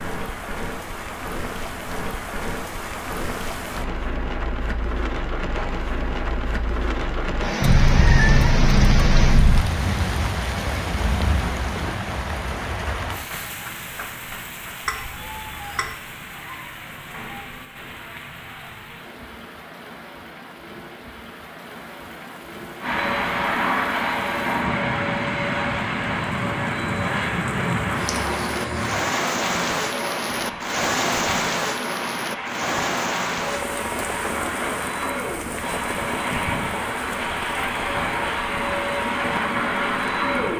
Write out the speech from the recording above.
(no speech)